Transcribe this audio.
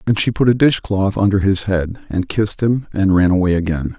And she put a dishcloth under his head and kissed him and ran away again.